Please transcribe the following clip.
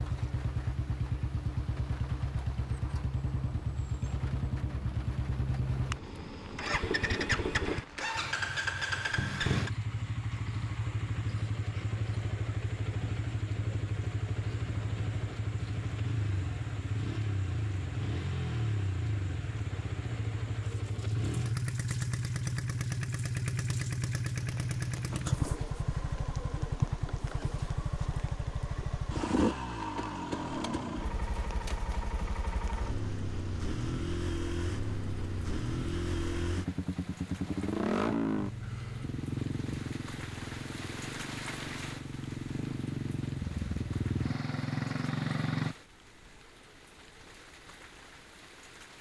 (no speech)